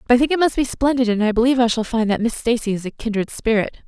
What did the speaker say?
I think it must be splendid, and I believe I shall find that Miss Stacy is a kindred spirit.